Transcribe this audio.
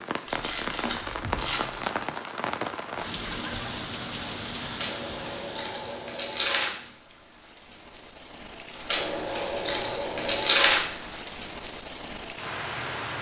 (no speech)